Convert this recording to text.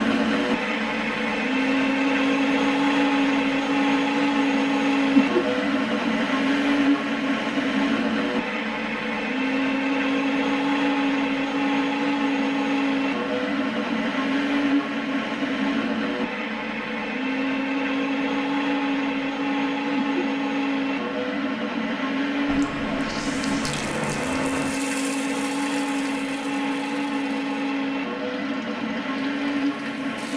(no speech)